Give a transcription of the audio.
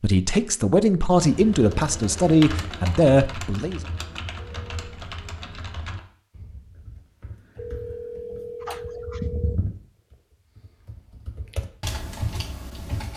But he takes the wedding party into the pastor's study, and there blazes...